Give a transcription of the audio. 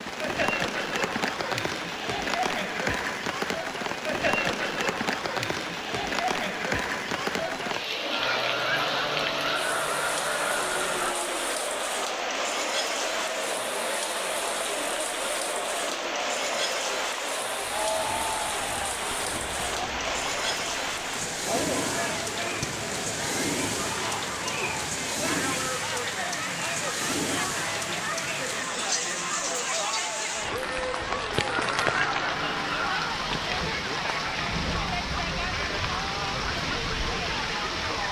(no speech)